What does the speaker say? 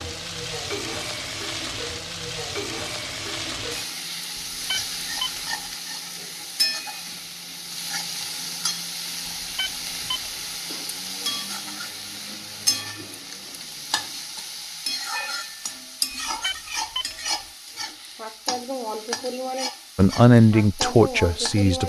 An unending torture seized